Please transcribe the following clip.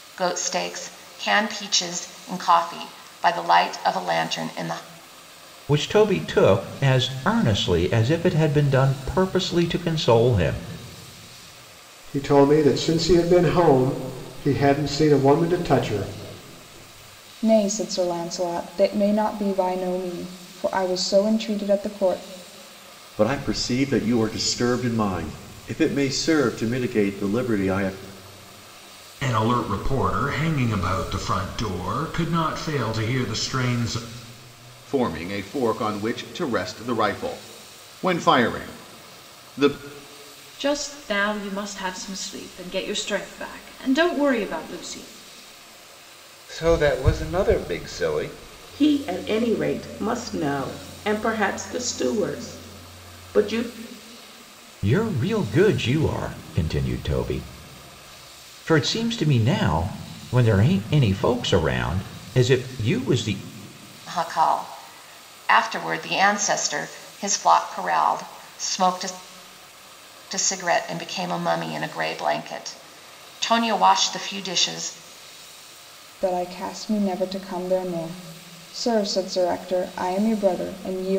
goat steaks, canned peaches, and coffee by the light of a lantern in the which Toby took as earnestly as if it had been done purposely to console him. He told me that since he had been home, he hadn't seen a woman to touch her. Nay, said Sir Launcelot, that may not be by no mean, for I was so entreated at the court. But I perceive that you are disturbed in mind, if it may serve to mitigate the liberty I have. An alert reporter hanging about the front door could not fail to hear the strains forming a fork on which to rest the rifle. When firing, Just now you must have some sleep and get your strength back, and don't worry about Lucy. So that was another big silly. He, at any rate, must know, and perhaps the stewards. But You're real good, you are, continued Toby. For it seems to me now, when there ain't any folks around, as if you was the Hakal. Afterward, the ancestor, his flock corralled, smoked a cigarette and became a mummy in a gray blanket. Tonia washed the few dishes that I cast me never to come there more. Sir, said Sir Ector, I am your brother, and ye